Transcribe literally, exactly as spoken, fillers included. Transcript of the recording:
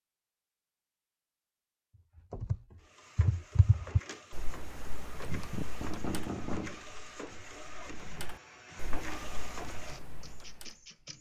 (no speech)